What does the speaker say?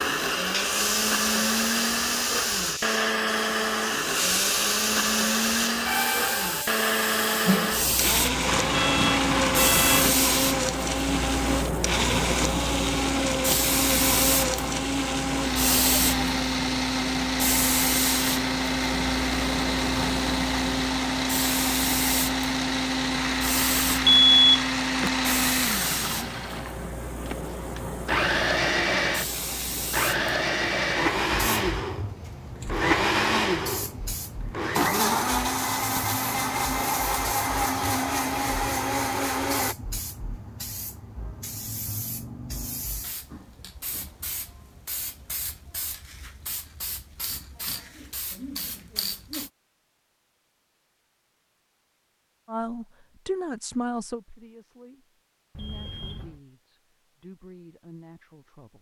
Do not smile so piteously. Unnatural deeds do breed unnatural trouble.